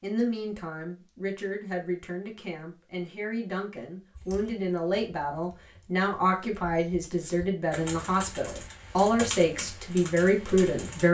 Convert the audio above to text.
In the meantime Richard had returned to camp, and Harry Duncan, wounded in a late battle, now occupied his deserted bed in the hospital. "All our sakes, to be very prudent, very